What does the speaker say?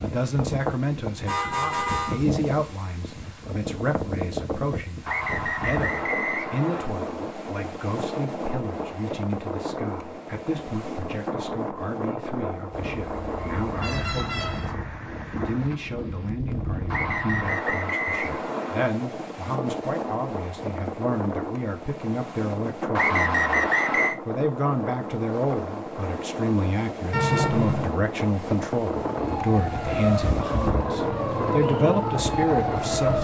A dozen Sacramentos had caught the hazy outlines of its rep rays approaching them, ahead of them, in the twilight, like ghostly pillars reaching into the sky. At this point the projectoscope RB3 of the ship, now out of focus control, dimly showed the landing party walking back towards the ship. Then the Hans quite obviously have learned that we are picking up their electrophone, for they've gone back to their old, but extremely accurate system of directional control, endured at the hands of the Hans. They've developed a spirit of self